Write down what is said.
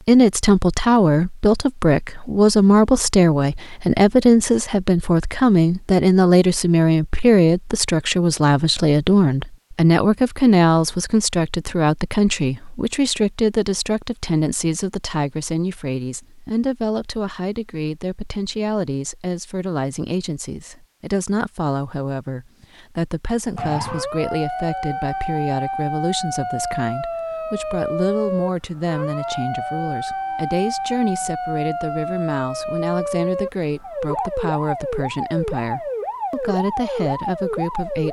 In its temple tower, built of brick, was a marble stairway, and evidences have been forthcoming that in the later Sumerian period the structure was lavishly adorned. A network of canals was constructed throughout the country, which restricted the destructive tendencies of the Tigris and Euphrates and developed to a high degree their potentialities as fertilizing agencies. It does not follow, however, that the peasant class was greatly affected by periodic revolutions of this kind, which brought little more to them than a change of rulers. A day's journey separated the river mouths when Alexander the Great broke the power of the Persian Empire. God at the head of a group of 8